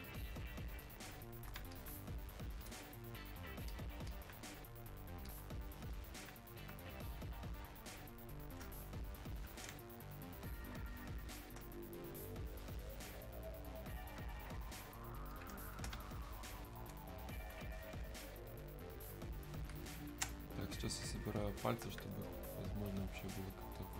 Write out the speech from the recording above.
Так, сейчас я собираю пальцы, чтобы, возможно, вообще было как-то